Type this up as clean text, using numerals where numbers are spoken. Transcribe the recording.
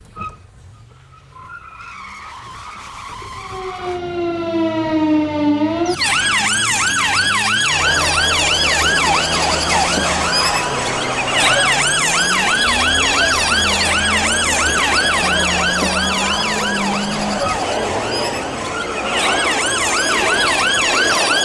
(no speech)